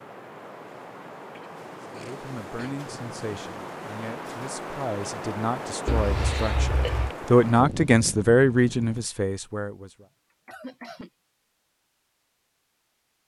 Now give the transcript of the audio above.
It gave him a burning sensation, and yet, to his surprise, it did not destroy the structure, though it knocked against the very region of his face where it was right.